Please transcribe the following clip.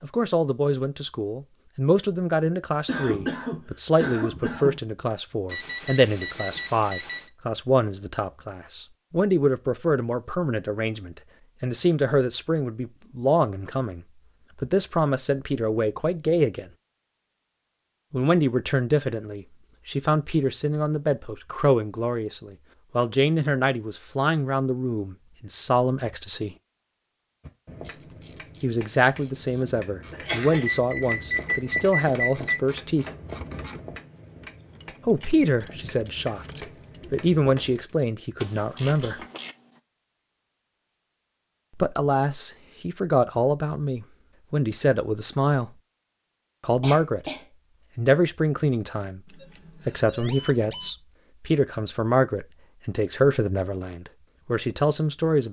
Of course, all the boys went to school, and most of them got into class 3, but Slightly was put first into class 4, and then into class 5. Class 1 is the top class. Wendy would have preferred a more permanent arrangement, and it seemed to her that spring would be long in coming. But this promise sent Peter away quite gay again. When Wendy returned diffidently, she found Peter sitting on the bedpost crowing gloriously, while Jane in her nightie was flying round the room in solemn ecstasy. He was exactly the same as ever, and Wendy saw at once that he still had all his first teeth. "Oh, Peter," she said, shocked, but even when she explained, he could not remember. But alas, he forgot all about me. Wendy said it with a smile. Called Margaret, and every spring cleaning time, except when he forgets, Peter comes for Margaret and takes her to the Neverland, where she tells him stories